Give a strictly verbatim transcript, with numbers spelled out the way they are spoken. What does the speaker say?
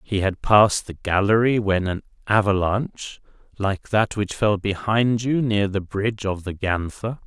He had passed the gallery when an avalanche, like that which fell behind you near the bridge of the Ganther,